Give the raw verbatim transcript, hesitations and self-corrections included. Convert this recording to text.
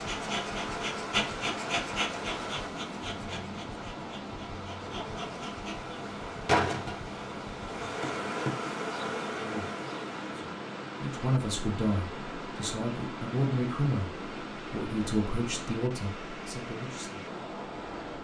Each one of us would die, just like an ordinary criminal, or you to approach the altar sacrilegiously.